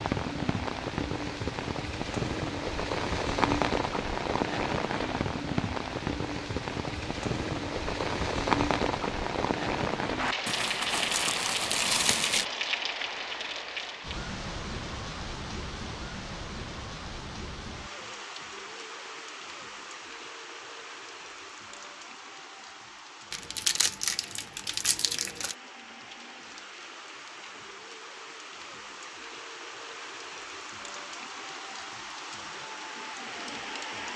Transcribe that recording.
(no speech)